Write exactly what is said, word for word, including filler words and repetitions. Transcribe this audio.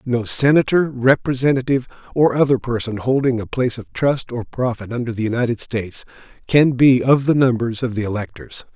No senator, representative, or other person holding a place of trust or profit under the United States can be of the numbers of the electors.